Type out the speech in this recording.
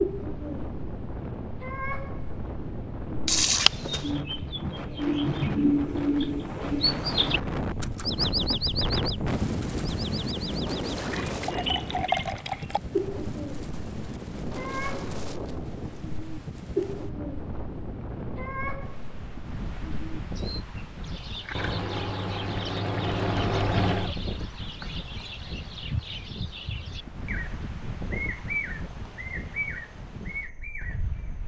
(no speech)